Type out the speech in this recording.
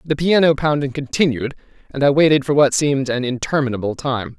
The piano pounding continued, and I waited for what seemed an interminable time.